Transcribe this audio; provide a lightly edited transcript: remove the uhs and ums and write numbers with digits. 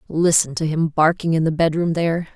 Listen to him barking in the bedroom there.